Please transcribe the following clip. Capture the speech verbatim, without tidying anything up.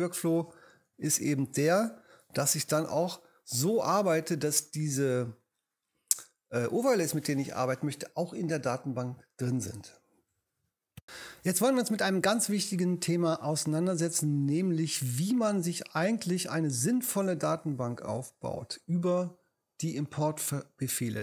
Workflow ist eben der, dass ich dann auch so arbeite, dass diese äh, Overlays, mit denen ich arbeiten möchte, auch in der Datenbank drin sind. Jetzt wollen wir uns mit einem ganz wichtigen Thema auseinandersetzen, nämlich wie man sich eigentlich eine sinnvolle Datenbank aufbaut über die Importbefehle.